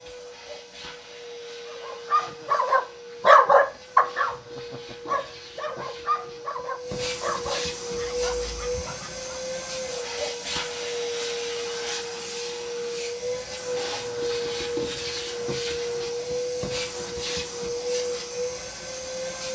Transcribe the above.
(no speech)